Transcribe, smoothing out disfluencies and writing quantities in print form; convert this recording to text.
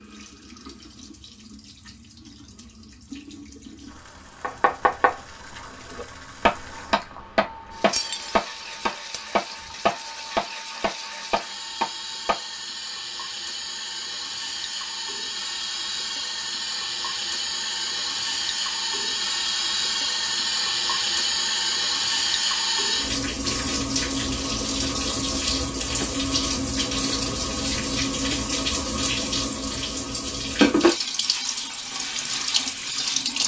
(no speech)